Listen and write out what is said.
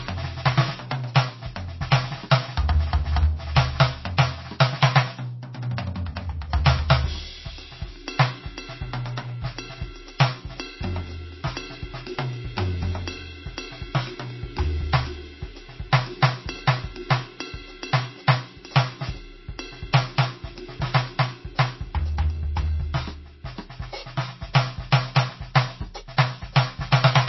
(no speech)